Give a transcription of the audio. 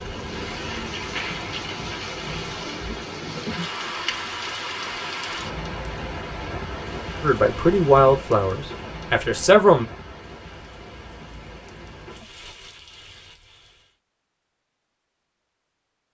Covered by pretty wild flowers. After several...